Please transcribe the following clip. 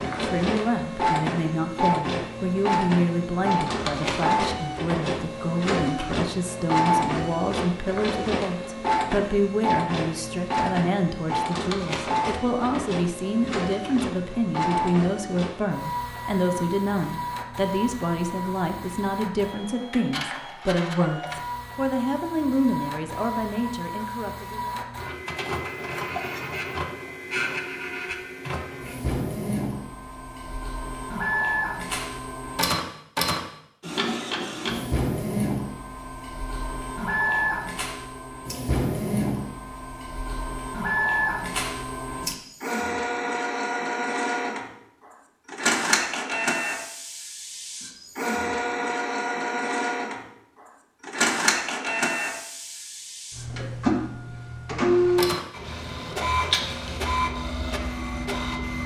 For your lamp, and it may not fail, for you will be merely blinded by the flash and glitter of the gold and precious stones on the walls and pillars of the vault. But beware how you stretch out a hand towards the jewels. It will also be seen the difference of opinion between those who affirm and those who deny, that these bodies have life is not a difference of things, but of words. For the heavenly luminaries are by nature incorruptible.